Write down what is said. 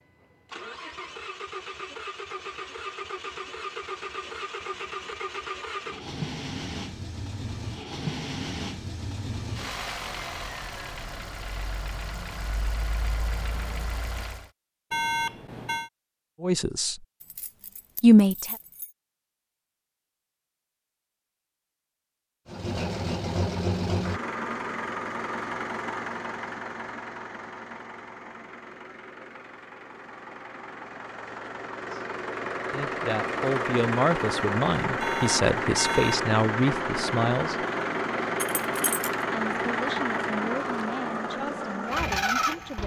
Voices. You may tell. If that Fulvio Marthas would mind, he said, his face now wreathed with smiles. And his position as a northern man, Charleston rather uncomfortable.